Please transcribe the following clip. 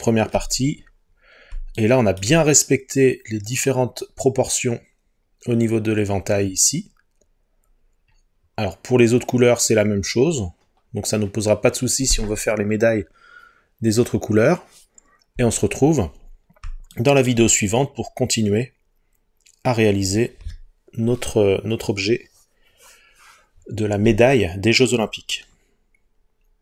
première partie. Et là, on a bien respecté les différentes proportions au niveau de l'éventail ici. Alors, pour les autres couleurs, c'est la même chose. Donc, ça ne nous posera pas de souci si on veut faire les médailles des autres couleurs. Et on se retrouve dans la vidéo suivante pour continuer à réaliser notre objet de la médaille des Jeux Olympiques.